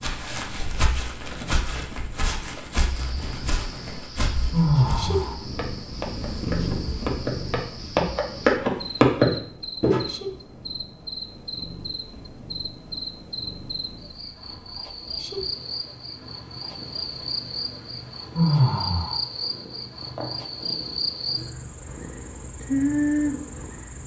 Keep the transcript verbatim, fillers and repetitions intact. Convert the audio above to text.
Sheep. Sheep. Sheep. Hmm.